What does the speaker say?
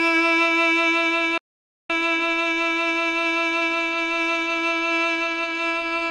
(no speech)